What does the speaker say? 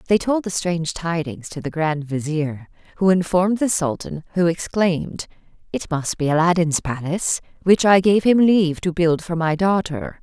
They told the strange tidings to the Grand Vizier, who informed the Sultan, who exclaimed, "It must be Aladdin's palace, which I gave him leave to build for my daughter."